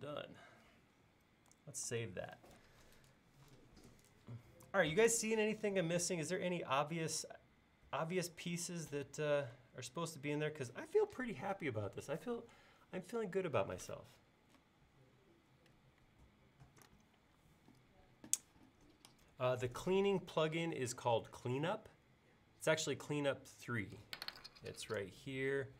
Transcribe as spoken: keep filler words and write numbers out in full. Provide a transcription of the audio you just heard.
Done. Let's save that. All right, you guys seeing anything I'm missing? Is there any obvious obvious pieces that uh, are supposed to be in there? Because I feel pretty happy about this. I feel, I'm feeling good about myself. Uh, the cleaning plugin is called Cleanup. It's actually Cleanup three. It's right here.